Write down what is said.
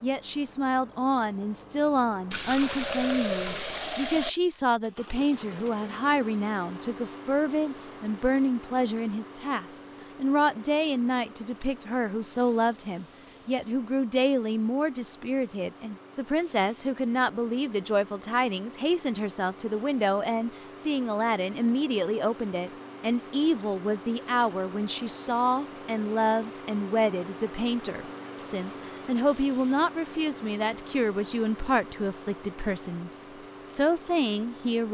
Yet she smiled on and still on, uncomplainingly, because she saw that the painter who had high renown took a fervent and burning pleasure in his task, and wrought day and night to depict her who so loved him, yet who grew daily more dispirited. And the princess, who could not believe the joyful tidings, hastened herself to the window, and, seeing Aladdin, immediately opened it. And evil was the hour when she saw and loved and wedded the painter. And hope you will not refuse me that cure which you impart to afflicted persons. So saying, he arose.